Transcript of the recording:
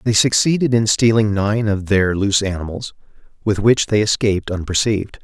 They succeeded in stealing 9 of their loose animals, with which they escaped unperceived.